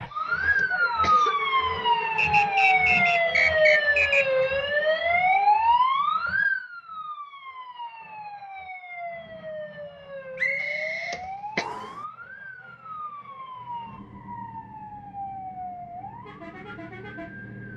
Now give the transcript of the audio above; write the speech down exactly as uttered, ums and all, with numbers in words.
(no speech)